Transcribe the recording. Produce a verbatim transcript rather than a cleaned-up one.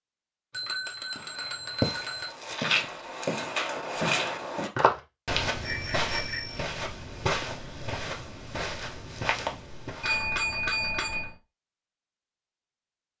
(no speech)